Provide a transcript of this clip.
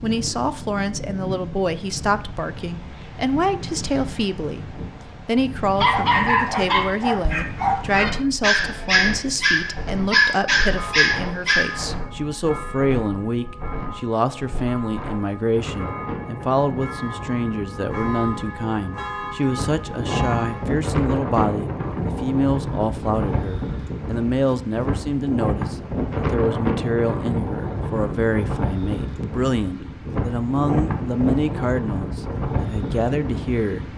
When he saw Florence and the little boy, he stopped barking and wagged his tail feebly. Then he crawled from under the table where he lay, dragged himself to Florence's feet, and looked up pitifully in her face. She was so frail and weak. She lost her family in migration and followed with some strangers that were none too kind. She was such a shy, fearsome little body, the females all flouted her, and the males never seemed to notice that there was material in her for a very fine mate, brilliant, that among the many cardinals that had gathered to hear